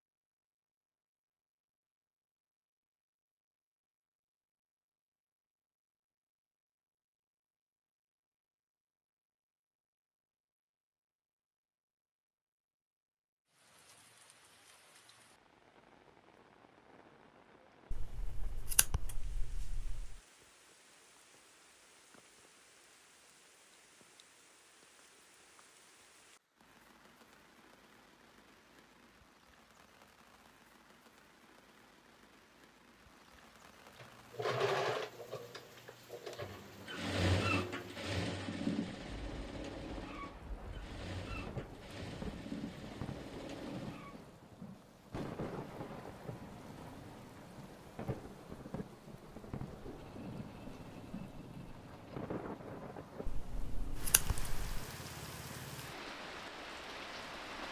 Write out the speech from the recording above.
(no speech)